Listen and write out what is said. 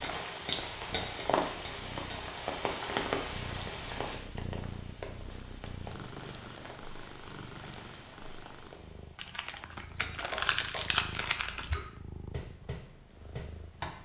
(no speech)